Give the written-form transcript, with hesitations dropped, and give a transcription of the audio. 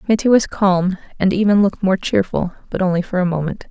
Mété was calm and even looked more cheerful, but only for a moment.